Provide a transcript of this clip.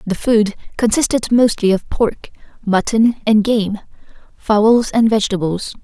The food consisted mostly of pork, mutton, and game, fowls and vegetables.